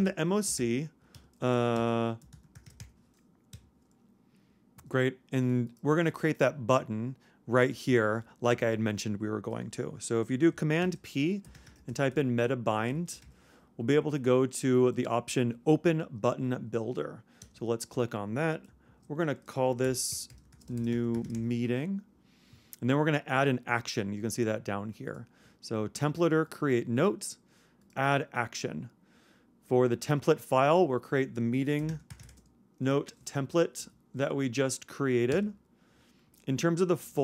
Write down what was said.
The MOC, great, and we're going to create that button right here like I had mentioned we were going to. So if you do Command P and type in meta bind, we'll be able to go to the option Open Button Builder. So let's click on that. We're going to call this new meeting, and then we're going to add an action. You can see that down here. So templater create notes, add action. For the template file, we'll create the meeting note template that we just created. In terms of the